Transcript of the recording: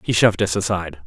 He shoved us aside.